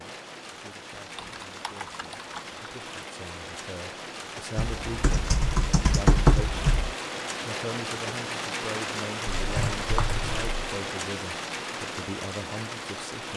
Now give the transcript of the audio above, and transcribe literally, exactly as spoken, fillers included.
The sound of beacons, the not only for the hundreds of brave men who were lying dead tonight to break the river, but for the other hundreds of sick